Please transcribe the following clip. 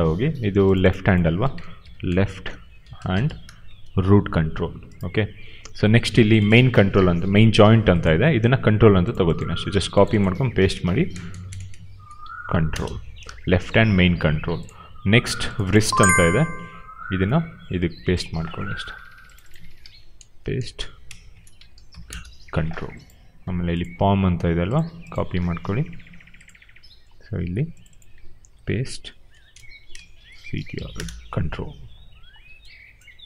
ಹೋಗಿ ಇದು left hand ಅಲ್ವಾ, left hand root control. Okay, so next ಇಲ್ಲಿ ಮೈನ್ ಕಂಟ್ರೋಲ್ ಅಂತ, ಮೈನ್ ಜಾಯಿಂಟ್ ಅಂತ ಇದೆ, ಇದನ್ನು ಕಂಟ್ರೋಲ್ ಅಂತ ತೊಗೋತೀನಿ ಅಷ್ಟೇ. ಜಸ್ಟ್ ಕಾಪಿ ಮಾಡ್ಕೊಂಡು ಪೇಸ್ಟ್ ಮಾಡಿ control, left hand main control. Next wrist ಅಂತ ಇದೆ, ಇದನ್ನು ಇದಕ್ಕೆ ಪೇಸ್ಟ್ ಮಾಡ್ಕೊಳ್ಳಿ ಅಷ್ಟೇ, ಪೇಸ್ಟ್ ಕಂಟ್ರೋಲ್. ಆಮೇಲೆ ಇಲ್ಲಿ ಪಾಮ್ ಅಂತ ಇದೆ ಅಲ್ವಾ, ಕಾಪಿ ಮಾಡ್ಕೊಳ್ಳಿ. ಸೊ ಇಲ್ಲಿ ಪೇಸ್ಟ್ CTR ಕಂಟ್ರೋಲ್.